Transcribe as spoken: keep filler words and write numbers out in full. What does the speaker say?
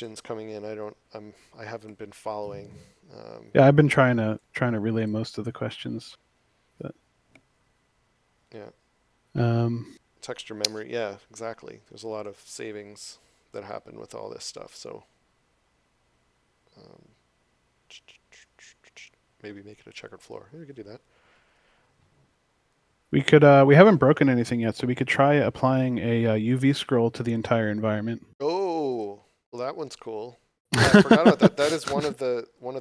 coming in. I don't. I'm. I haven't been following. Um, yeah, I've been trying to trying to relay most of the questions. But yeah. Um, Texture memory. Yeah, exactly. There's a lot of savings that happen with all this stuff. So um, maybe make it a checkered floor. Yeah, we could do that. We could. Uh, we haven't broken anything yet, so we could try applying a uh, U V scroll to the entire environment. Oh. Well, that one's cool. Yeah, I forgot about that. That is one of the one of